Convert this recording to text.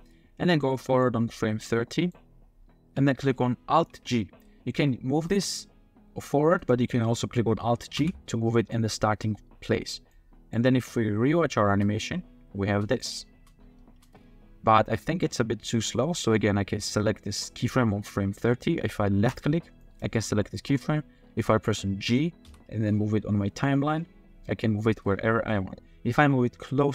and then go forward on frame 30, and then click on Alt-G. You can move this forward, but you can also click on Alt-G to move it in the starting place. And then if we rewatch our animation, we have this. But I think it's a bit too slow, so again, I can select this keyframe on frame 30. If I left click, I can select this keyframe. If I press on G and then move it on my timeline, I can move it wherever I want. If I move it close